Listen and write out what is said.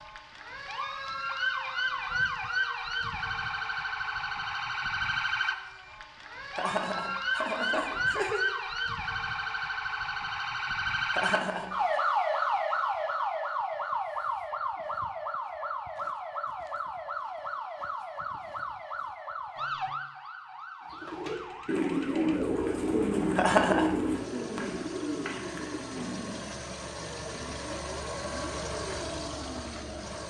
(no speech)